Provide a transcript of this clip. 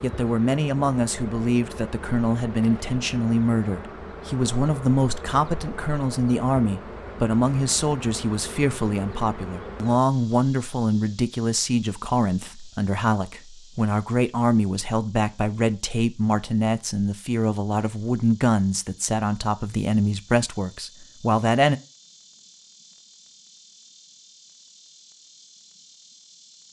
Yet there were many among us who believed that the colonel had been intentionally murdered. He was one of the most competent colonels in the army, but among his soldiers he was fearfully unpopular. Long, wonderful, and ridiculous siege of Corinth under Halleck, when our great army was held back by red tape, martinets, and the fear of a lot of wooden guns that sat on top of the enemy's breastworks, while that